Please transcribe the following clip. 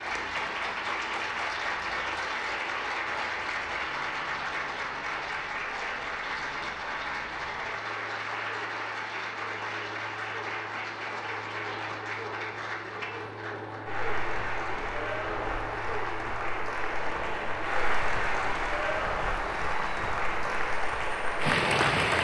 (no speech)